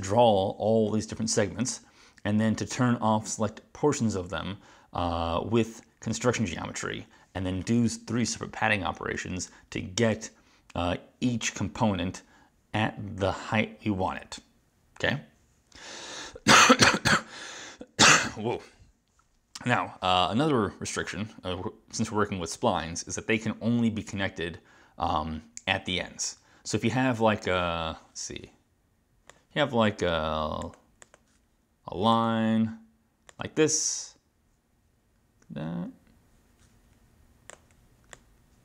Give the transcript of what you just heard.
draw all these different segments, and then to turn off select portions of them with construction geometry, and then do 3 separate padding operations to get each component at the height we want it. Okay? Whoa. Now, another restriction, since we're working with splines, is that they can only be connected at the ends. So if you have like a, let's see, you have like a line like this, that,